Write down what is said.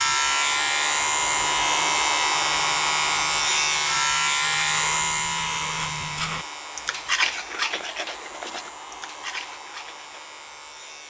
(no speech)